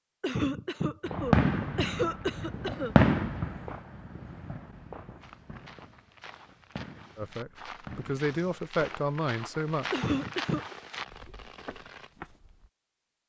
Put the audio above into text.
Perfect. Because they do affect our mind so much.